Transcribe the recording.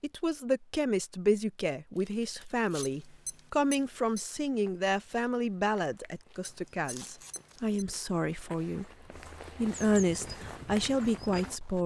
It was the chemist Bezuquet with his family, coming from singing their family ballad at Costecalde. I am sorry for you. In earnest, I shall be quite spoiled.